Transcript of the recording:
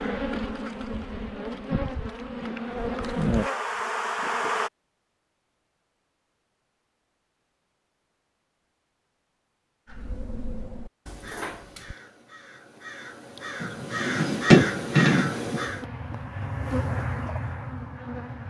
(no speech)